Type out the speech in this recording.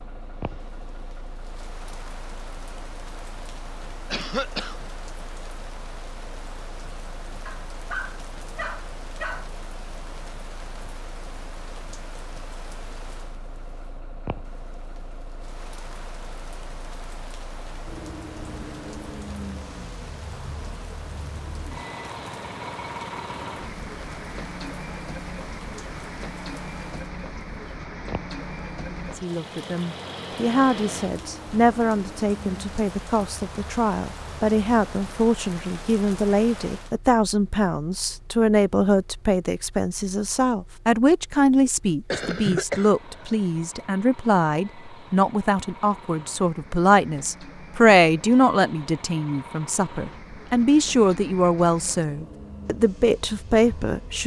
He looked at them. He had, he said, never undertaken to pay the cost of the trial, but he had unfortunately given the lady £1,000 to enable her to pay the expenses herself. At which kindly speech the beast looked pleased and replied, not without an awkward sort of politeness, "Pray do not let me detain you from supper, and be sure that you are well served." The bit of paper